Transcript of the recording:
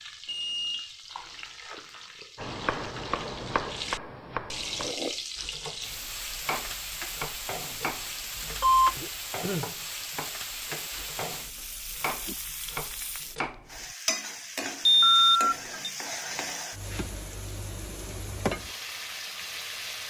(no speech)